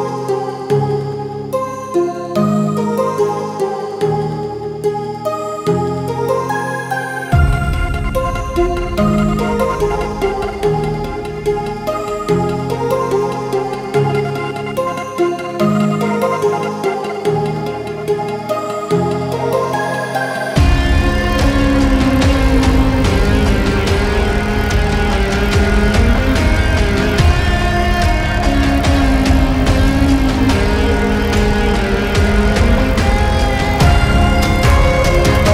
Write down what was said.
(no speech)